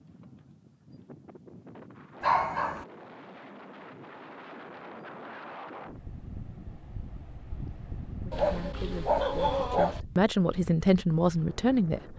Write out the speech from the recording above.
Imagine what his intention was in returning there.